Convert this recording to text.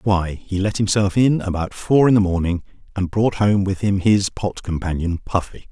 Why, he let himself in about 4 in the morning and brought home with him his pot companion Puffy.